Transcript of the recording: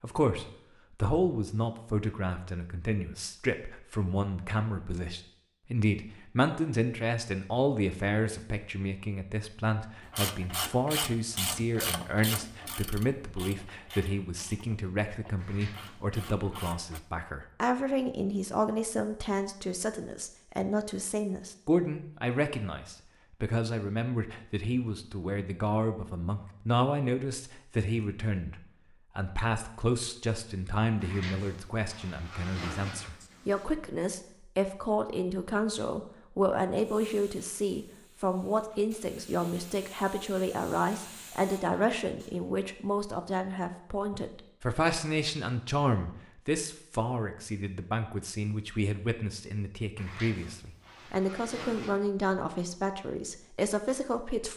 Of course, the hole was not photographed in a continuous strip from one camera position. Indeed, Manton's interest in all the affairs of picture making at this plant had been far too sincere and earnest to permit the belief that he was seeking to wreck the company or to double-cross his backer. Everything in his organism tends to suddenness and not to sameness. Gordon I recognised, because I remembered that he was to wear the garb of a monk. Now I noticed that he returned, and passed close just in time to hear Millard's question and Kennedy's answer. Your quickness, if called into counsel, will enable you to see from what instincts your mistakes habitually arise and the direction in which most of them have pointed. For fascination and charm, this far exceeded the banquet scene which we had witnessed in the taking previously. And the consequent running down of his batteries is a physical pitfall